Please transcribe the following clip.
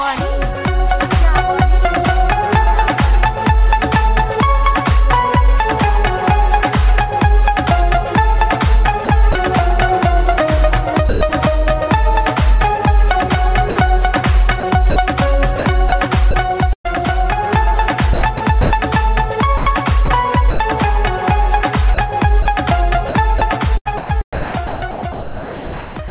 (no speech)